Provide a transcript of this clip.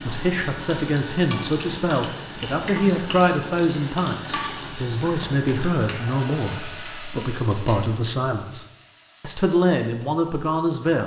The fish hath set against him such a spell, that after he hath cried 1,000 times, his voice may be heard no more, but becometh part of the silence. The rest had lain in one of Pegāna's vales